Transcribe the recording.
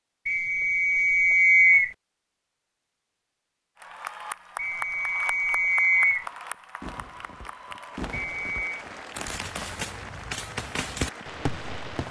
(no speech)